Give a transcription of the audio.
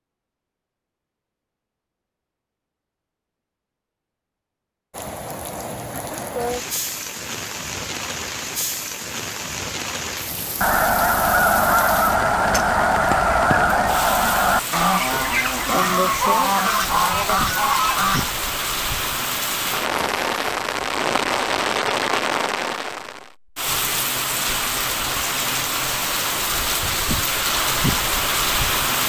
(no speech)